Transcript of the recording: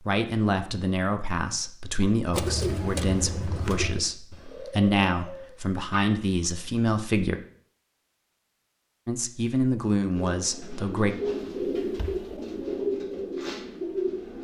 Right and left of the narrow pass between the oaks were dense bushes, and now, from behind these, a female figure. Even in the gloom was, though great,